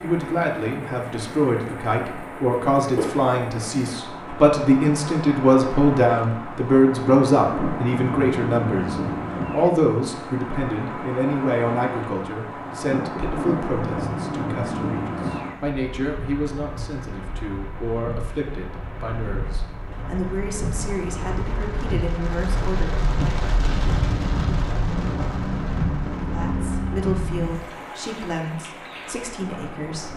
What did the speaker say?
He would gladly have destroyed the kite, or caused its flying to cease, but the instant it was pulled down, the birds rose up in even greater numbers. All those who depended in any way on agriculture sent pitiful protests to Castor Regis. By nature, he was not sensitive to or afflicted by nerves. And the wearisome series had to be repeated in reverse order. Flats, Littlefield, sheep lands, 16 acres,